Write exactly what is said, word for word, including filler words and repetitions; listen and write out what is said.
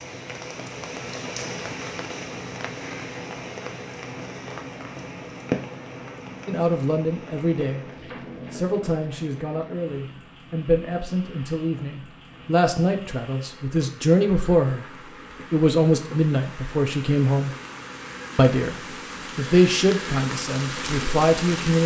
In out of London every day. Several times she has gone out early and been absent until evening. Last night, Traddles, with his journey before her, it was almost midnight before she came home. My dear, if they should condescend to reply to your communication